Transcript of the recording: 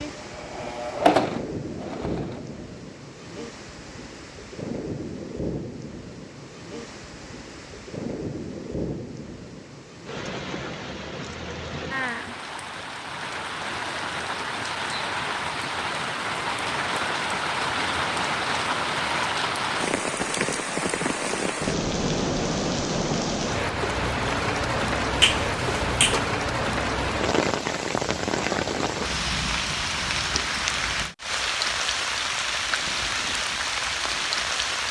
(no speech)